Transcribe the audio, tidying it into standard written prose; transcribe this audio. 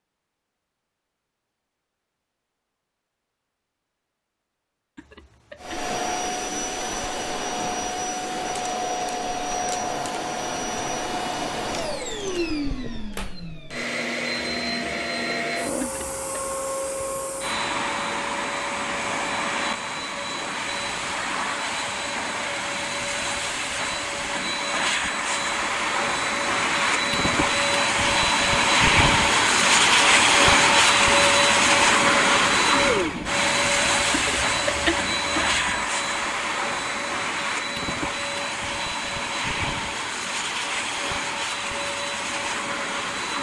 (no speech)